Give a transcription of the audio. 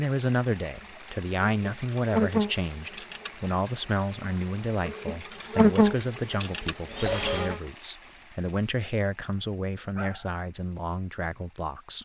There is another day, to the eye nothing whatever has changed, when all the smells are new and delightful, and the whiskers of the jungle people quiver to their roots, and the winter hair comes away from their sides in long, draggled locks.